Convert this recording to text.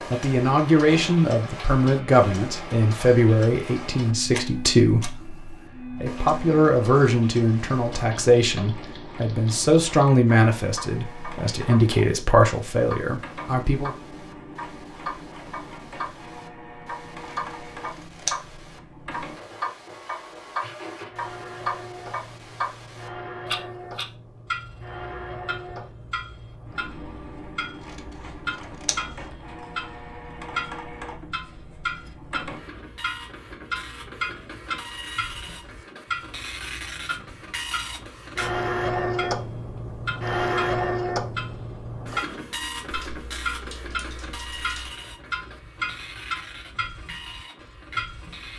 At the inauguration of the permanent government in February 1862, a popular aversion to internal taxation had been so strongly manifested as to indicate its partial failure. Our people